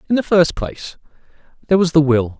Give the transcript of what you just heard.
In the first place, there was the will.